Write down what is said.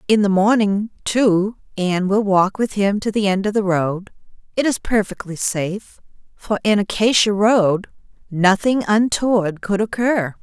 In the morning, too, Anne will walk with him to the end of the road. It is perfectly safe, for in Acacia Road nothing untoward could occur.